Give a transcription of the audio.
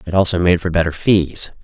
It also made for better fees.